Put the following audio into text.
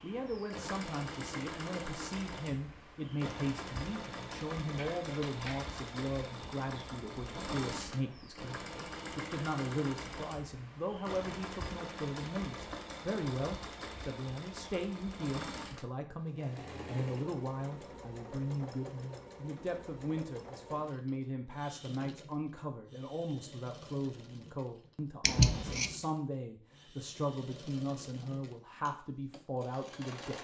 Leander went sometimes to see it, and when it perceived him, it made haste to meet him, showing him all the little marks of love and gratitude of which a poor snake was capable, which did not a little surprise him, though, however, he took no further notice. "Very well," said Leander, "stay you here until I come again, and in a little while I will bring you good news." In the depth of winter, his father had made him pass the nights uncovered and almost without clothing in the cold. Into arms, and someday the struggle between us and her will have to be fought out to the death.